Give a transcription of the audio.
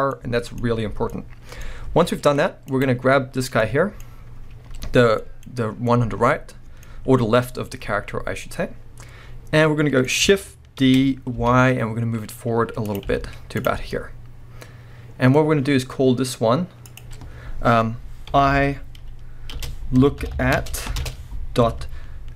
and that's really important. Once we've done that, we're going to grab this guy here, the one on the right, or the left of the character, I should say. And we're going to go Shift D, Y, and we're going to move it forward a little bit to about here. And what we're going to do is call this one I look at dot